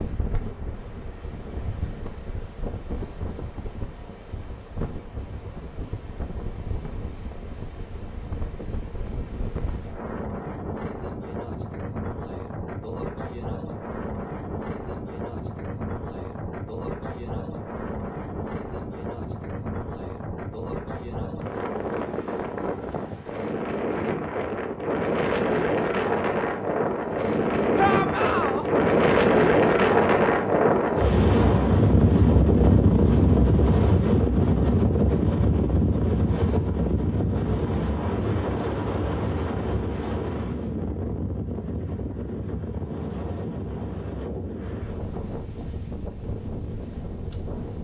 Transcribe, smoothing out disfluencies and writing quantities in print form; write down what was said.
(no speech)